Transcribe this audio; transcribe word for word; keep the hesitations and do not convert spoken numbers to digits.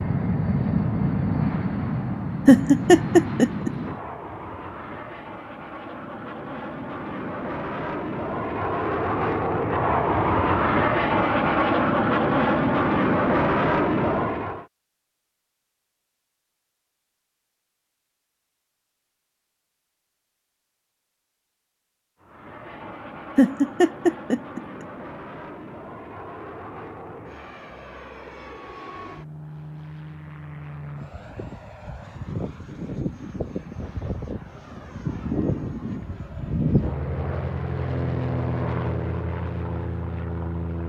(no speech)